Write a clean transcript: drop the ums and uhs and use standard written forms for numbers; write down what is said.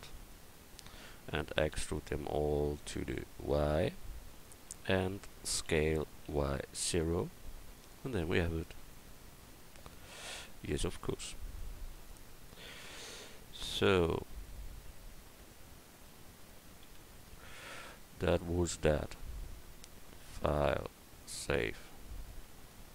and extrude them all to the Y and scale Y0, and then we have it. Yes, of course. So that was that. File, save.